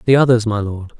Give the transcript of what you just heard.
The others, my lord.